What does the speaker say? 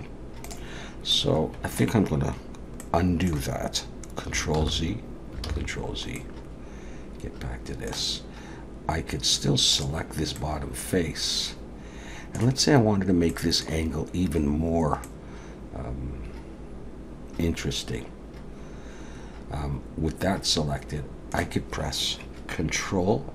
So I think I'm going to undo that. Control Z, Control Z. Get back to this. I could still select this bottom face. And let's say I wanted to make this angle even more interesting. With that selected, I could press Control